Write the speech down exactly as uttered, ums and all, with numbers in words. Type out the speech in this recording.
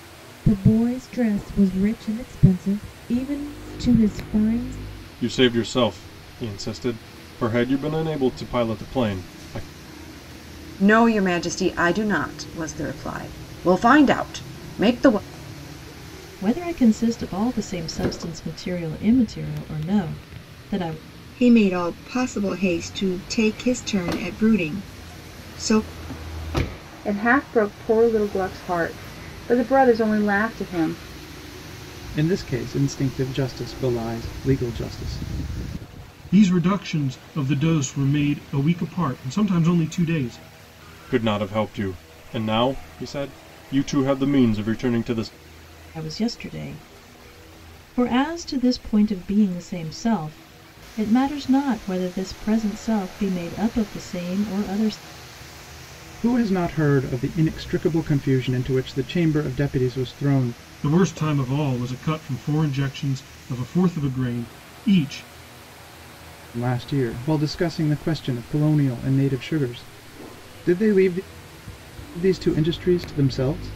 The boy's dress was rich and expensive, even to his fine... You saved yourself, he insisted. For had you been unable to pilot the plane, I... No, Your Majesty, I do not, was the reply. We'll find out. Make the... Whether I consist of all the same substance, material and immaterial, or no, that I... He made all possible haste to take his turn at brooding. So... It half broke poor little Gluck's heart, but the brothers only laughed at him. In this case, instinctive justice belies legal justice. These reductions of the dose were made a week apart, and sometimes only two days. Could not have helped you. And now, he said, you two have the means of returning to this... I was yesterday. For as to this point of being the same self, it matters not whether this present self be made up of the same or other... Who has not heard of the inextricable confusion into which the Chamber of Deputies was thrown? The worst time of all was a cut from four injections of a fourth of a grain each last year, while discussing the question of colonial and native sugars. Did they leave these two industries to themselves?